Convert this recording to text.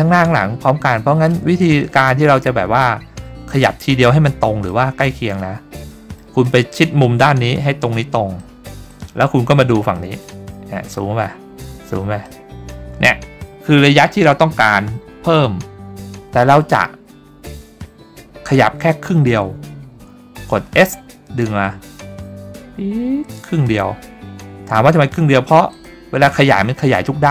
ข้างหน้าข้างหลังพร้อมกันเพราะงั้นวิธีการที่เราจะแบบว่าขยับทีเดียวให้มันตรงหรือว่าใกล้เคียงนะคุณไปชิดมุมด้านนี้ให้ตรงนี้ตรงแล้วคุณก็มาดูฝั่งนี้ซูมไปเนี่ยคือระยะที่เราต้องการเพิ่มแต่เราจะขยับแค่ครึ่งเดียวกด S ดึงมาครึ่งเดียวถามว่าทำไมครึ่งเดียวเพราะเวลาขยายมันขยายทุกด้าน